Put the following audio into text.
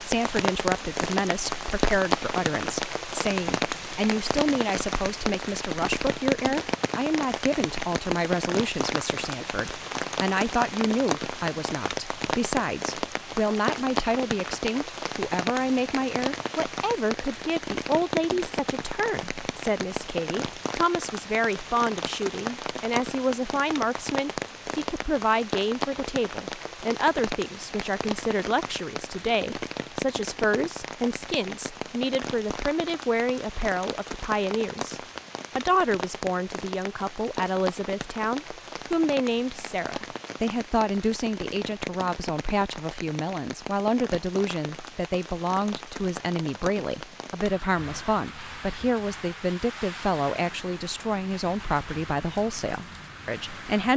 Sanford interrupted with menace prepared for utterance, saying, "And you still mean, I suppose, to make Mr. Rushbrook your heir?" "I am not given to alter my resolutions, Mr. Sandford, and I thought you knew I was not. Besides, will not my title be extinct, whoever I make my heir?" "Whatever could give the old lady such a turn?" said Miss Katy. Thomas was very fond of shooting, and as he was a fine marksman, he could provide game for the table, and other things which are considered luxuries to-day, such as furs and skins needed for the primitive wearing apparel of the pioneers. A daughter was born to the young couple at Elizabethtown, whom they named Sarah. They had thought inducing the agent to rob his own patch of a few melons, while under the delusion that they belonged to his enemy Brayley, a bit of harmless fun; but here was the vindictive fellow actually destroying his own property by the wholesale. And Henry